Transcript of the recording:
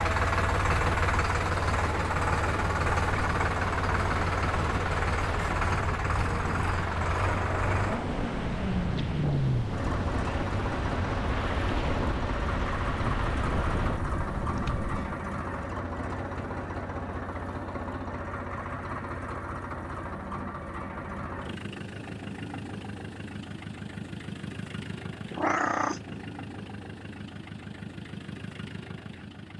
(no speech)